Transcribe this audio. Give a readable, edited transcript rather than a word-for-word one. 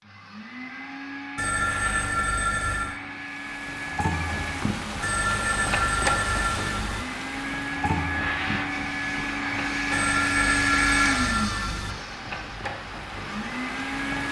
(no speech)